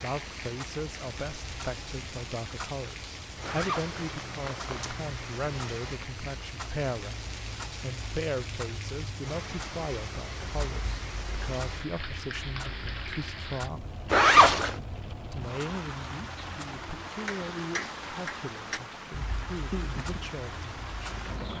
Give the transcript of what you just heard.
Dark places are best affected by darker colors, evidently because they tend to render the complexion fairer, and fair faces do not require dark colors, because the opposition would be too strong. Male would need to be particularly calculated to improve individual complexions.